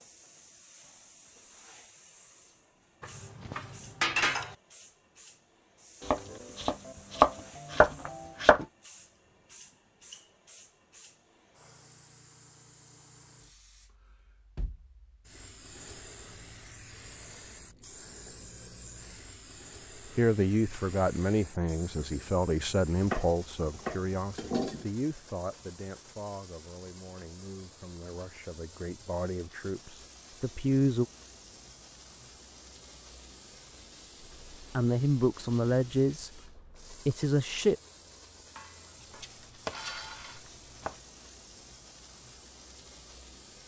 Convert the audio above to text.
Here the youth forgot many things as he felt a sudden impulse of curiosity. The youth thought the damp fog of early morning moved from the rush of a great body of troops. The pews and the hymn books on the ledges. It is a ship.